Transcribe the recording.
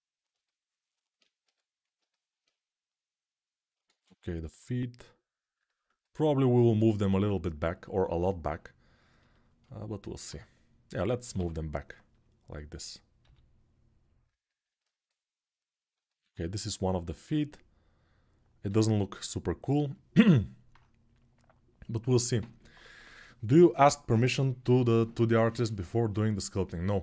Okay, the feet. Probably we will move them a little bit back, or a lot back. But we'll see. Yeah, let's move them back, like this. Okay, this is one of the feet. It doesn't look super cool. But we'll see. Do you ask permission to the 2D artist before doing the sculpting? No.